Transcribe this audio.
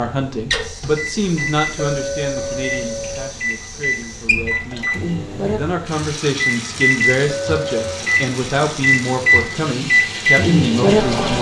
hunting, but seemed not to understand the Canadians' passionate craving for red meat. Then our conversation skimmed various subjects, and without being more forthcoming, Captain Nemo proved more